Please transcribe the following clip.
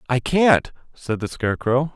"I can't," said the Scarecrow.